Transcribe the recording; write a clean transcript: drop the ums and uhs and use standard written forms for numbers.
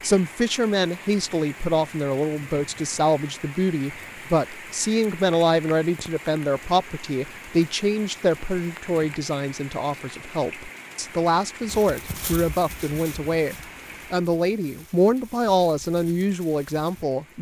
Some fishermen hastily put off in their little boats to salvage the booty, but seeing men alive and ready to defend their property, they changed their predatory designs into offers of help. The last resort, who rebuffed and went away, and the lady, warned by all as an unusual example,